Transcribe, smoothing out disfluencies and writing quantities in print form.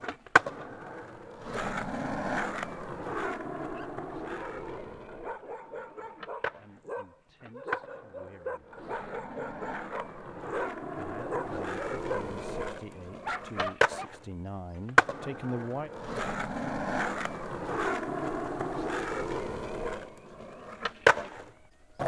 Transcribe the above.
to 69, taking the white.